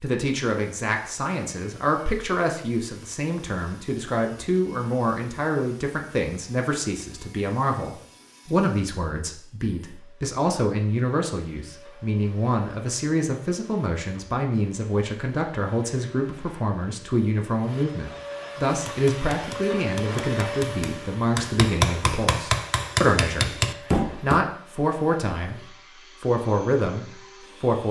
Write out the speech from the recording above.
To the teacher of exact sciences, our picturesque use of the same term to describe two or more entirely different things never ceases to be a marvel. One of these words, beat, is also in universal use, meaning one of a series of physical motions by means of which a conductor holds his group of performers to a uniform movement. Thus, it is practically the end of the conductor's beat that marks the beginning of the pulse. Quarter measure. Not 4/4 time, 4/4 rhythm, 4/4